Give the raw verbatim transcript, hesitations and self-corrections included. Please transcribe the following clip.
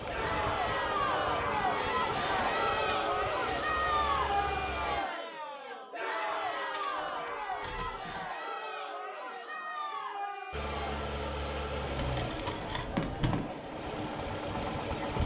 (no speech)